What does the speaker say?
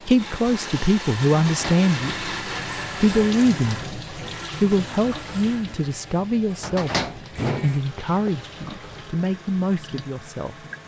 Keep close to people who understand you, who believe in you, who will help you to discover yourself and encourage you to make the most of yourself.